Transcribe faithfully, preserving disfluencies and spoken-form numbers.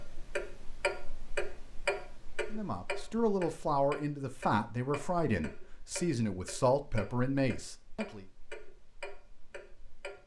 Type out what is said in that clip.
Clean them up, stir a little flour into the fat they were fried in. Season it with salt, pepper, and mace.